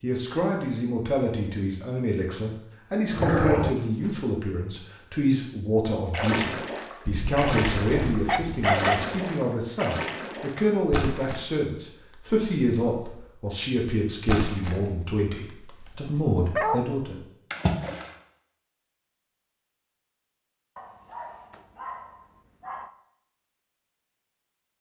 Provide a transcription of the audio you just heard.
He ascribed his immortality to his own elixir, and his comparatively youthful appearance to his water of beauty. His countess readily assisting him, was speaking of her son, a colonel in the Dutch service, 50 years old, while she appeared scarcely more than 20. Of Maud, her daughter.